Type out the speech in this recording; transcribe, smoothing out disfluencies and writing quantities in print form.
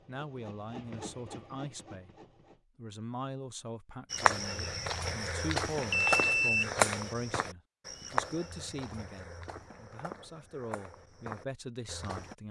Now we are lying in a sort of ice bay. There is a mile or so of patchwork and 2 forms formed by embracing us. It was good to see them again, and perhaps after all we are better this side.